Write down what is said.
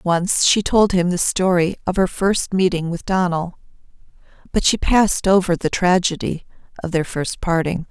Once she told him the story of her first meeting with Donal, but she passed over the tragedy of their first parting.